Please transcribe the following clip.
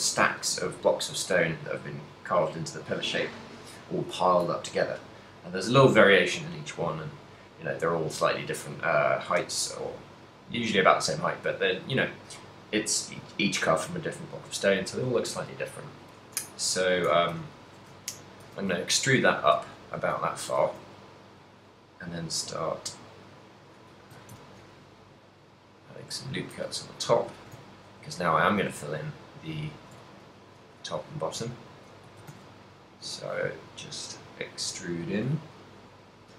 stacks of blocks of stone that have been carved into the pillar shape, all piled up together. And there's a little variation in each one, and you know, they're all slightly different heights, or usually about the same height, but then, you know, it's each carved from a different block of stone, so they all look slightly different. So I'm going to extrude that up about that far, and then start adding some loop cuts on the top, because now I am going to fill in the top and bottom. So just extrude in